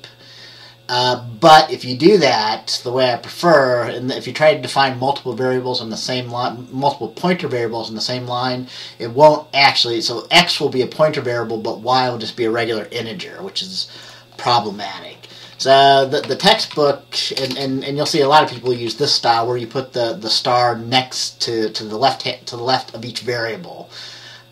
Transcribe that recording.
But if you do that the way I prefer, and if you try to define multiple variables on the same line, multiple pointer variables in the same line, it won't actually. So x will be a pointer variable, but y will just be a regular integer, which is problematic. So the textbook, and you'll see a lot of people use this style where you put the star next to the left of each variable.